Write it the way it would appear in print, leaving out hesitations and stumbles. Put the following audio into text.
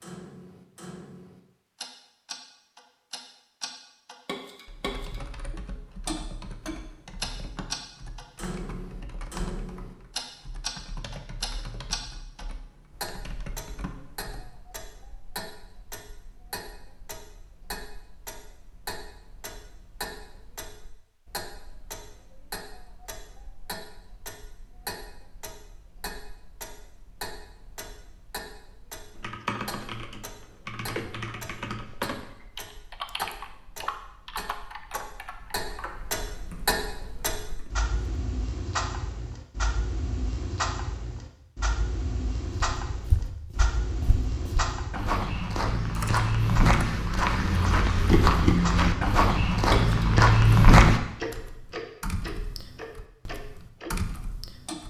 (no speech)